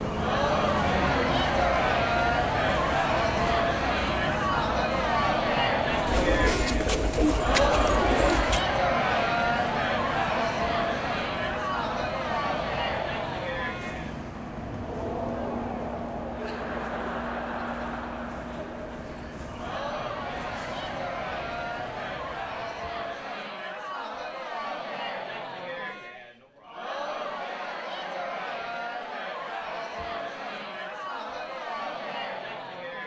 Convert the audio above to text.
(no speech)